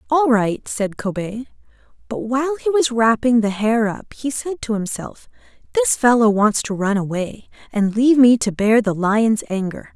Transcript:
"All right," said Kobe. But while he was wrapping the hare up, he said to himself, "This fellow wants to run away and leave me to bear the lion's anger.